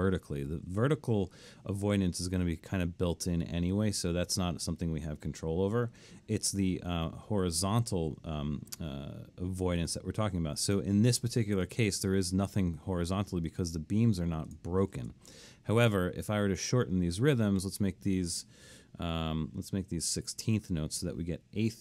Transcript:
vertically. The vertical avoidance is going to be kind of built in anyway, so that's not something we have control over. It's the horizontal avoidance that we're talking about. So in this particular case, there is nothing horizontally because the beams are not broken. However, if I were to shorten these rhythms, let's make these 16th notes so that we get 8th